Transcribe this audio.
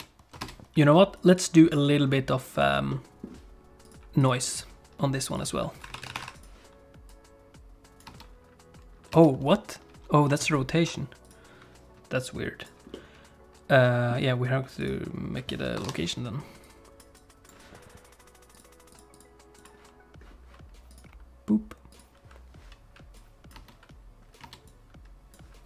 You know what? Let's do a little bit of noise on this one as well. Oh, what? Oh, that's rotation. That's weird. Yeah, we have to make it a location then. Boop.